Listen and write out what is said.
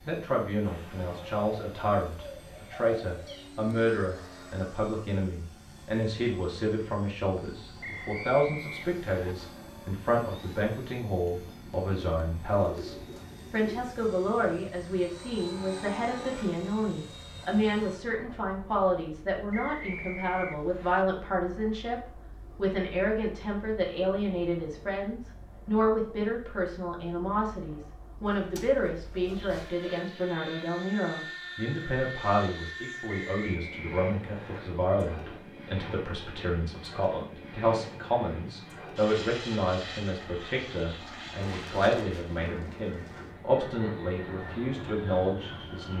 That tribunal pronounced Charles a tyrant, a traitor, a murderer, and a public enemy, and his head was severed from his shoulders, before thousands of spectators in front of the banqueting hall of his own palace. Francesco Valori, as we have seen, was the head of the Piagnoni, a man with certain fine qualities that were not incompatible with violent partisanship, with an arrogant temper that alienated his friends, nor with bitter personal animosities, one of the bitterest being directed against Bernardo del Nero. The Independent Party was equally odious to the Roman Catholics of Ireland and to the Presbyterians of Scotland. The House of Commons, though it recognised him as protector and would gladly have made him king, obstinately refused to acknowledge his